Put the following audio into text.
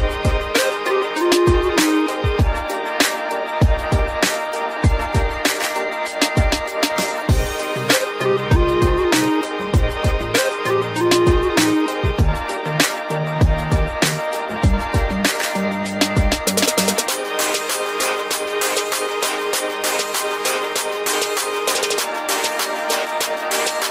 (no speech)